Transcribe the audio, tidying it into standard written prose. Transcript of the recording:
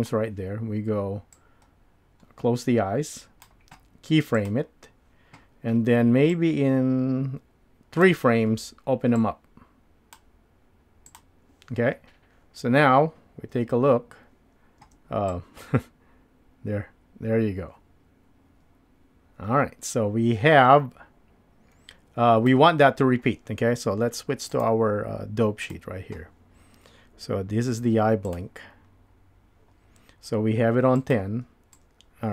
right there. We go close the eyes, keyframe it, and then maybe in 3 frames open them up. Okay, so now we take a look. There you go. All right, so we have we want that to repeat. Okay, so let's switch to our dope sheet right here. So this is the eye blink. So we have it on 10.